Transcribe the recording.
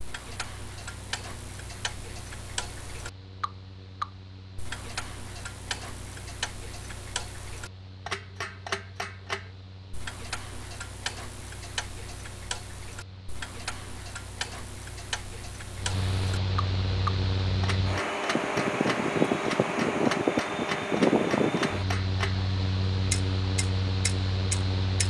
(no speech)